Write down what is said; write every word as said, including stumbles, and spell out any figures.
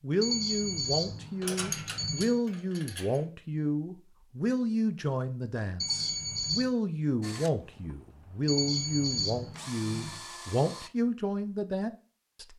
Will you, won't you, will you, won't you, will you join the dance? Will you, won't you, will you, won't you, won't you join the dance?